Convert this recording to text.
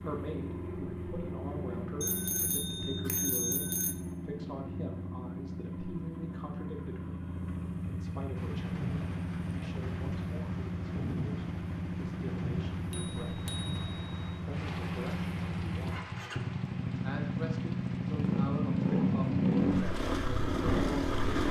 her maid, who had put an arm around her as if to take her to her room, fixed on him eyes that appealingly contradicted her. In spite of her chuckling, he showed once more his divination and breath. Only the directions he wanted. And rested till the hour of 3 o'clock.